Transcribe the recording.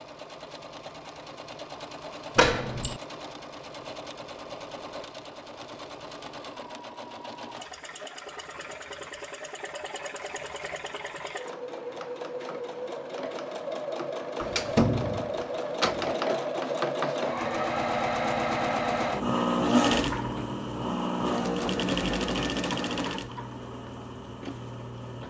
(no speech)